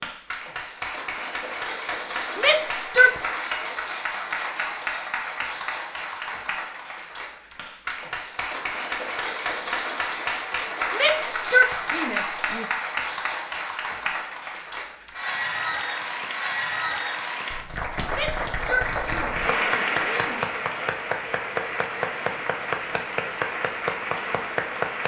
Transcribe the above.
(no speech)